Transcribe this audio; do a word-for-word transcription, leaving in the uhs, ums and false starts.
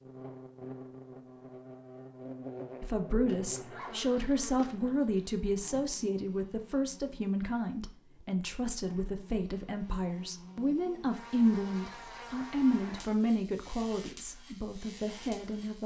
If Brutus showed herself worthy to be associated with the first of humankind, and trusted with the fate of empires. Women of England are eminent for many good qualities, both of the head and of the